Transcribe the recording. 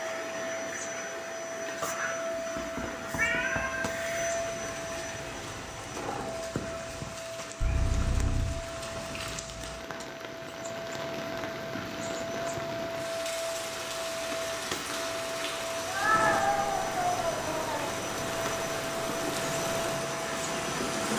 (no speech)